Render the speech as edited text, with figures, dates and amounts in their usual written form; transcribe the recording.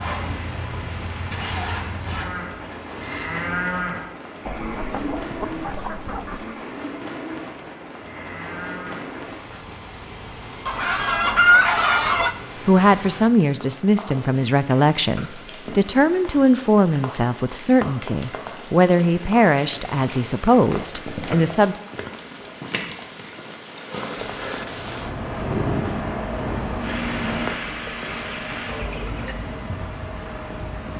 who had for some years dismissed him from his recollection, determined to inform himself with certainty whether he perished, as he supposed, in the